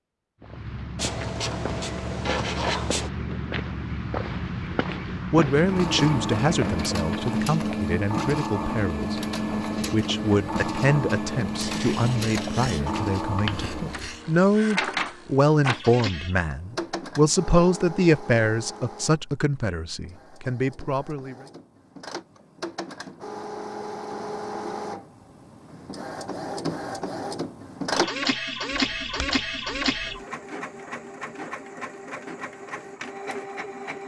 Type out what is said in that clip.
would rarely choose to hazard themselves to the complicated and critical perils which would attend attempts to unlade prior to their coming to port. No well-informed man will suppose that the affairs of such a confederacy can be properly regulated.